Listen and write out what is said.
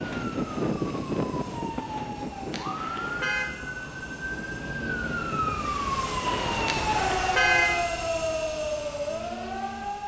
(no speech)